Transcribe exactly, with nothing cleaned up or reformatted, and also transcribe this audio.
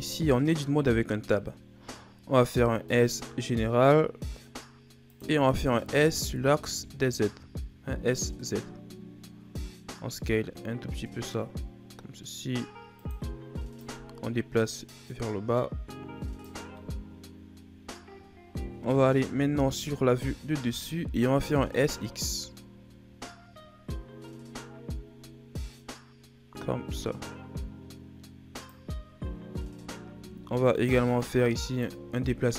Ici en Edit Mode avec un tab. On va faire un S général et on va faire un S sur l'axe des Z. Un S Z. On scale un tout petit peu ça comme ceci. On déplace vers le bas. On va aller maintenant sur la vue de dessus et on va faire un S X. Comme ça. On va également faire ici un déplacement